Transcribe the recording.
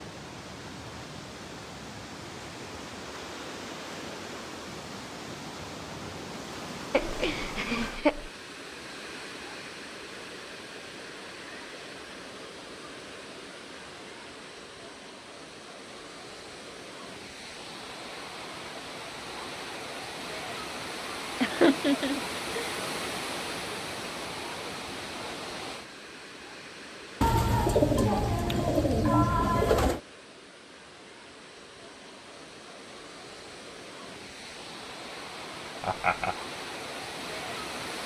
(no speech)